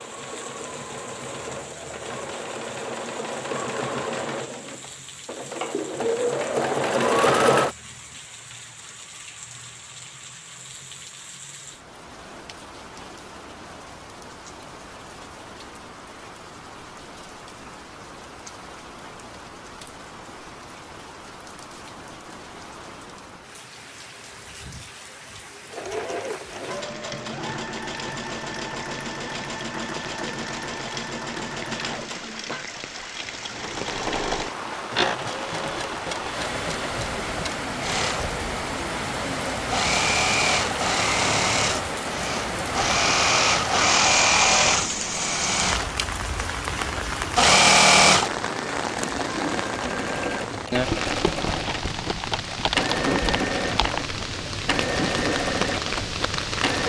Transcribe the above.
(no speech)